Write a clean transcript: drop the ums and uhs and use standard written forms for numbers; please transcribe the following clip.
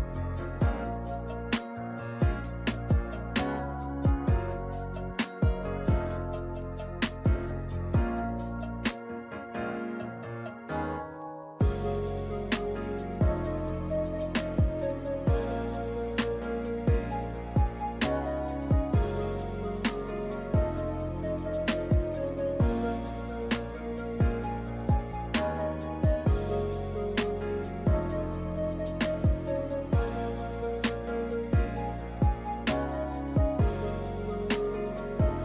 (no speech)